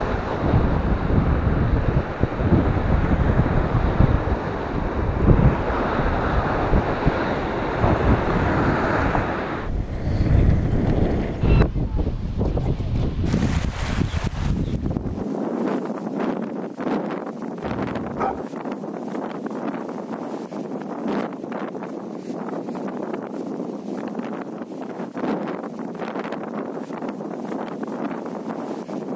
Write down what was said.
(no speech)